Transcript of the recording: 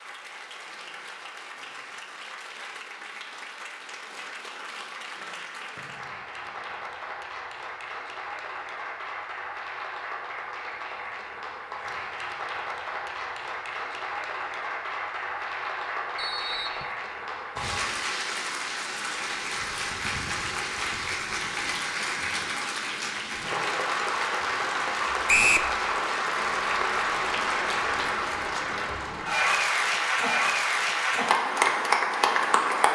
(no speech)